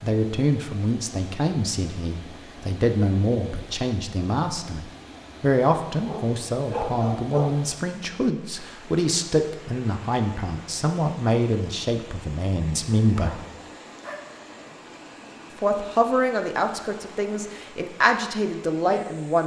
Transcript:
They returned from whence they came, said he. They did no more but change their master. Very often, also, upon the women's French hoods would he stick in the hind part, somewhat made in the shape of a man's member. Forth hovering on the outskirts of things in agitated delight and wonder.